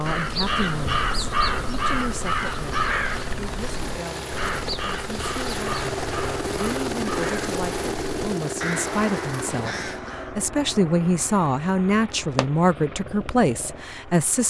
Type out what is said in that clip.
and happy moments, each in their separate way. With Mr. Bell and sincere welcome, Vinny went over to like it, almost in spite of himself, especially when he saw how naturally Margaret took her place as sister.